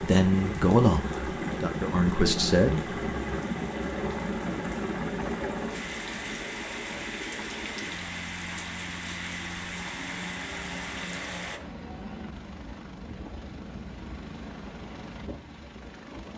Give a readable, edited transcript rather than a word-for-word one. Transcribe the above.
Then go along, Dr. Arnquist said.